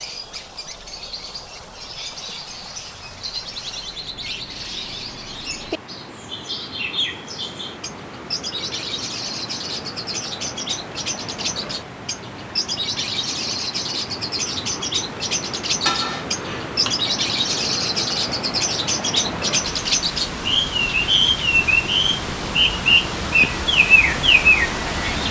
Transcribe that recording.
(no speech)